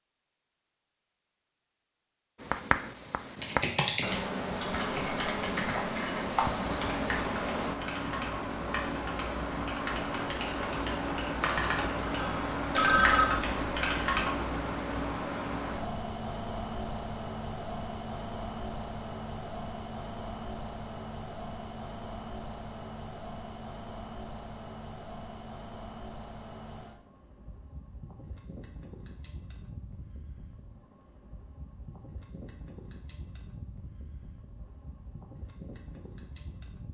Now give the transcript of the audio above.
(no speech)